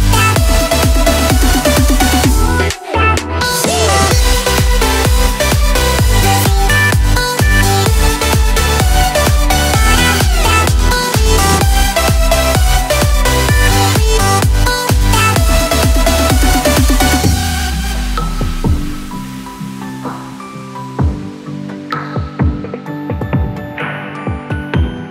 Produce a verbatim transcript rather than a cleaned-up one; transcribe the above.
(no speech)